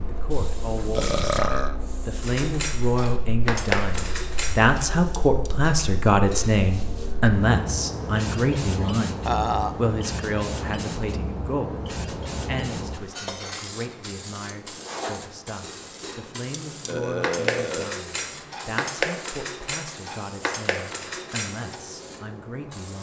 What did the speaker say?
The court all walls silent. The flame of royal anger dying. That's how court plaster got its name. Unless I'm greatly lying. Well, his grill had the plating of gold, and his twistings of greatly admired silver stuff. The flame of royal anger dying. That's how court plaster got its name. Unless I'm greatly lying.